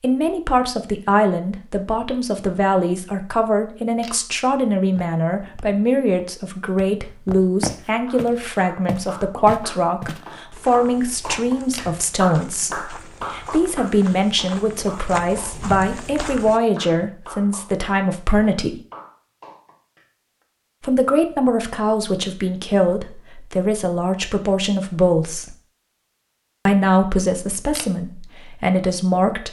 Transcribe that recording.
In many parts of the island, the bottoms of the valleys are covered in an extraordinary manner by myriads of great, loose, angular fragments of the quartz rock, forming streams of stones. These have been mentioned with surprise by every voyager since the time of Pernety. From the great number of cows which have been killed, there is a large proportion of bulls. I now possess a specimen, and it is marked